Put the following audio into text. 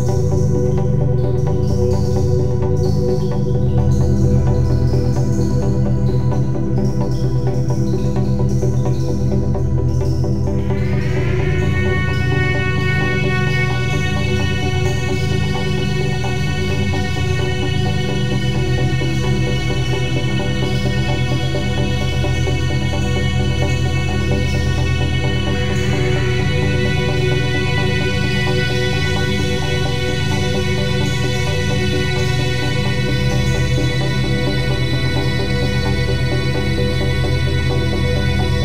(no speech)